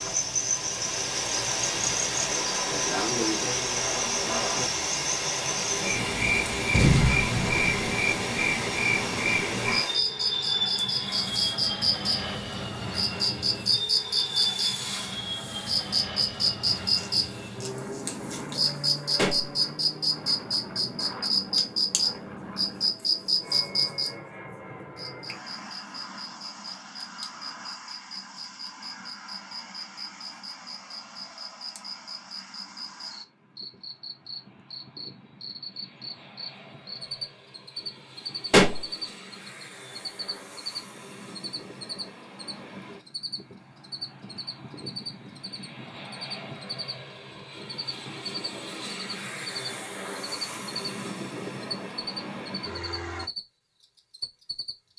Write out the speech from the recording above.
(no speech)